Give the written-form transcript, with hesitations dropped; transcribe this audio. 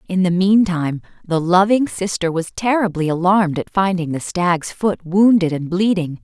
In the meantime, the loving sister was terribly alarmed at finding the stag's foot wounded and bleeding.